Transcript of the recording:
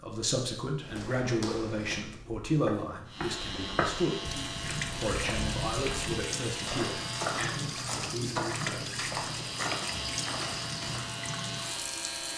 of the subsequent and gradual elevation of the Portillo line, this can be understood, or a chain of islets would at first appear, and conclude the